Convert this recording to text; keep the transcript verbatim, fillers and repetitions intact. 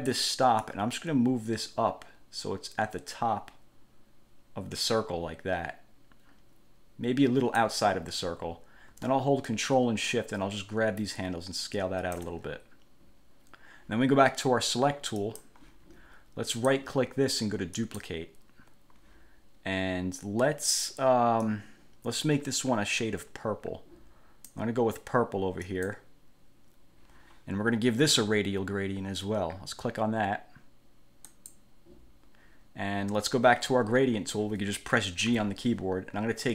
this stop, and I'm just going to move this up so it's at the top of the circle like that. Maybe a little outside of the circle. Then I'll hold Control and Shift, and I'll just grab these handles and scale that out a little bit. And then we go back to our Select tool. Let's right-click this and go to Duplicate. And let's um, let's make this one a shade of purple. I'm going to go with purple over here. And we're going to give this a radial gradient as well. Let's click on that. And let's go back to our gradient tool. We can just press G on the keyboard. And I'm going to take